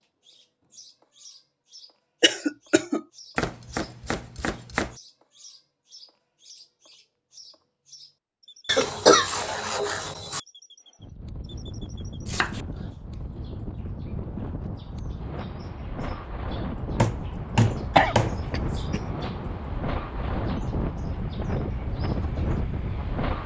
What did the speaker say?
(no speech)